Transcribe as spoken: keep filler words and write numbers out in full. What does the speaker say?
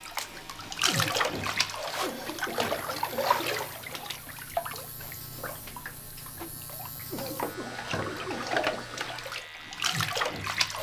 (no speech)